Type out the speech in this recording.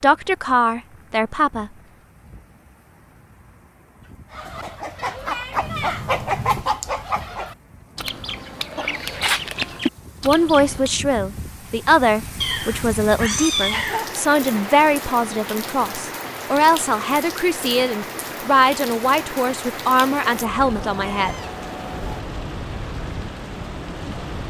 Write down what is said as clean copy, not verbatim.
Dr. Carr, their papa. One voice was shrill, the other, which was a little deeper, sounded very positive and cross. Or else I'll head a crusade and ride on a white horse with armour and a helmet on my head.